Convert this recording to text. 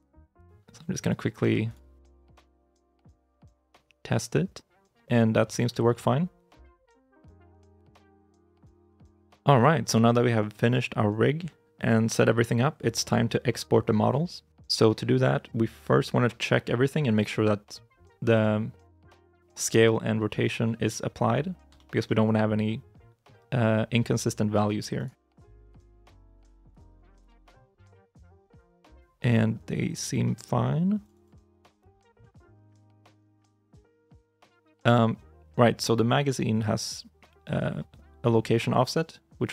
So I'm just going to quickly test it, and that seems to work fine. All right, so now that we have finished our rig and set everything up, it's time to export the models. So to do that, we first want to check everything and make sure that the scale and rotation is applied, because we don't want to have any inconsistent values here. And they seem fine. Right, so the magazine has a location offset, which